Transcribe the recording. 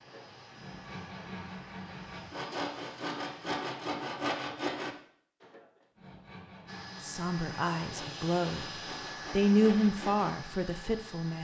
Sombre eyes glowed. They knew him far for the fitful man.